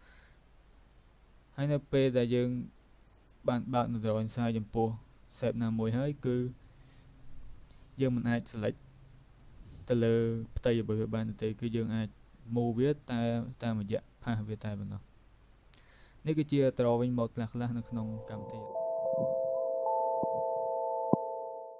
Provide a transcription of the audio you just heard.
ហើយនៅពេលដែលយើងបានបើក drawing size ចំពោះ shape ណាមួយហើយគឺយើងមិនអាច select ទៅលើផ្ទៃរបស់វាបានទេគឺយើងអាច move វាតាមរយៈ path វាតែប៉ុណ្ណោះនេះគឺជា drawing mode ខ្លះៗនៅក្នុងកម្មវិធី